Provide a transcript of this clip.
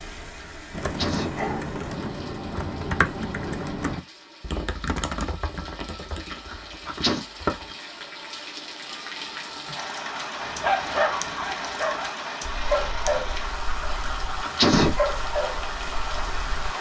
(no speech)